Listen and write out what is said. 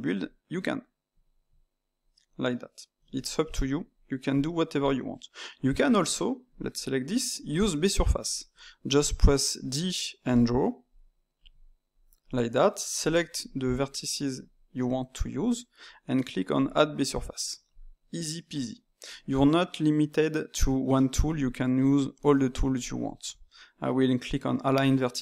build, you can. Like that. It's up to you. You can do whatever you want. You can also, let's select this, use B-surface. Just press D and draw. Like that. Select the vertices you want to use and click on Add B-surface. Easy peasy. You're not limited to one tool. You can use all the tools you want. I will click on Align Vertices.